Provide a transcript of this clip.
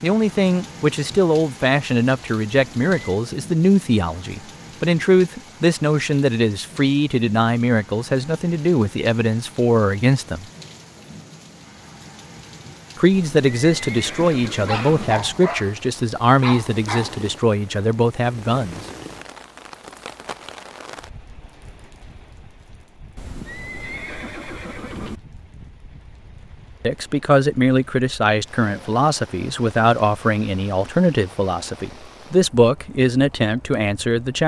The only thing which is still old-fashioned enough to reject miracles is the new theology. But in truth, this notion that it is free to deny miracles has nothing to do with the evidence for or against them. Creeds that exist to destroy each other both have scriptures, just as armies that exist to destroy each other both have guns. Because it merely criticized current philosophies without offering any alternative philosophy. This book is an attempt to answer the challenge.